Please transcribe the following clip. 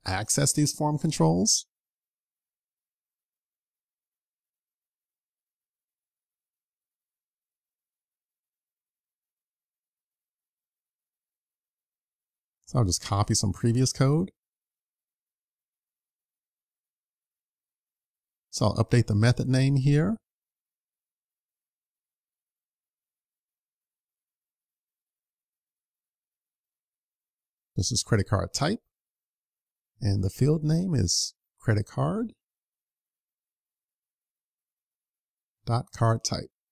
access these form controls. So I'll just copy some previous code. So I'll update the method name here. This is credit card type. And the field name is credit card.card type.